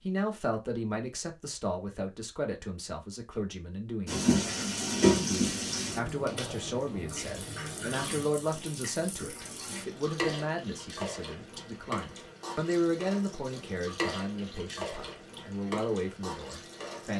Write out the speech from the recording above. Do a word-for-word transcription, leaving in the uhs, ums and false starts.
He now felt that he might accept the stall without discredit to himself as a clergyman in doing so. After what Mister Sowerby had said, and after Lord Lufton's assent to it, it would have been madness, he considered, to decline. When they were again in the pony carriage behind the impatient Puck, and were well away from the door,